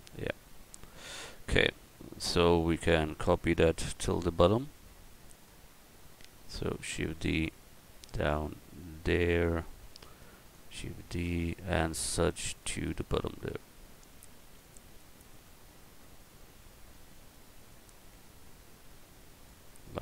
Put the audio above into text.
Yeah. Okay, so we can copy that till the bottom. So Shift D down there, Shift D and such to the bottom there.